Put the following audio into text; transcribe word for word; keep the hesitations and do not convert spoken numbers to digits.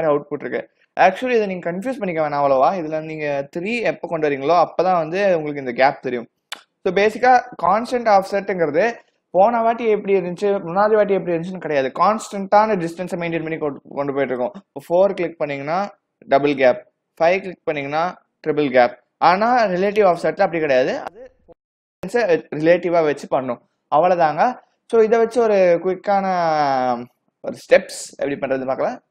Output இருக்கு. Actually இதை நீங்கள் கன்ஃபியூஸ் பண்ணிக்க வேணாம் அவ்வளோவா. இதில் நீங்கள் த்ரீ எப்போ கொண்டு வரீங்களோ அப்போ தான் வந்து உங்களுக்கு இந்த கேப் தெரியும். ஸோ பேசிக்காக கான்ஸ்டன்ட் ஆஃப்செட்டுங்கிறது போன வாட்டி எப்படி இருந்துச்சு முன்னாடி வாட்டி எப்படி இருந்துச்சுன்னு கிடையாது. கான்ஸ்டன்ட்டான டிஸ்டன்ஸை மெயின்டைன் பண்ணி கொண்டு போயிட்டு இருக்கோம். இப்போ ஃபோர் கிளிக் பண்ணிங்கன்னா டபுள் கேப், ஃபைவ் கிளிக் பண்ணிங்கன்னா ட்ரிபிள் கேப். ஆனால் ரிலேட்டிவ் ஆஃப்செட்டில் அப்படி கிடையாது. அது ரிலேட்டிவாக வச்சு பண்ணும், அவ்வளோதாங்க. ஸோ இதை வச்சு ஒரு குயிக்கான ஒரு ஸ்டெப்ஸ் எப்படி பண்ணுறது பார்க்கலாம்.